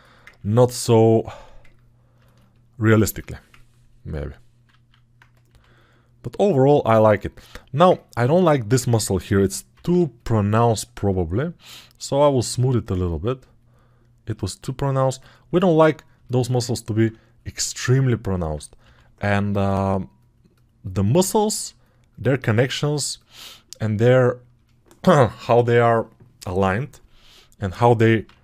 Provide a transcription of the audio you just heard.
not so realistically, maybe. But overall, I like it. Now, I don't like this muscle here. It's too pronounced, probably. So I will smooth it a little bit. It was too pronounced. We don't like those muscles to be extremely pronounced. And the muscles, their connections, and their how they are aligned, and how they